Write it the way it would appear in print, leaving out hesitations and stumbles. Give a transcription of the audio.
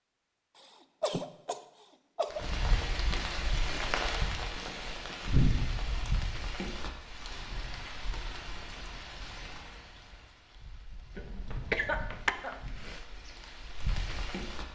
(no speech)